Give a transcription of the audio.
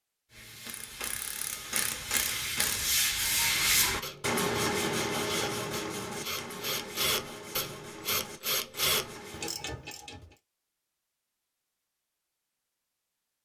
(no speech)